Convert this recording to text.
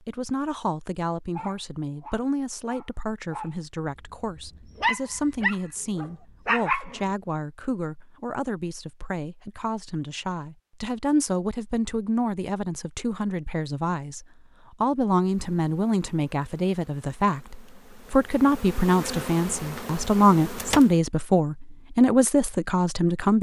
It was not a halt the galloping horse had made, but only a slight departure from his direct course, as if something he had seen, wolf, jaguar, cougar, or other beast of prey, had caused him to shy. To have done so would have been to ignore the evidence of 200 pairs of eyes, all belonging to men willing to make affidavit of the fact, for it could not be pronounced a fancy, passed along it some days before, and it was this that caused him to come